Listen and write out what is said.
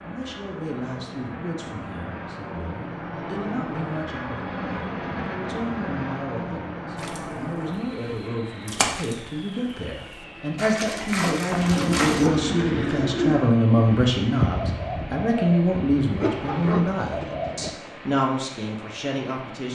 Which way lies through the woods from here, said Willie. It did not be much out of the way. It was only a mile ahead of us, and there was no better road for you to take till you get there. And as that kind of riding is well suited to fast traveling among brushy knobs, I reckon you won't lose much by going by. Now, scheme for shedding competition.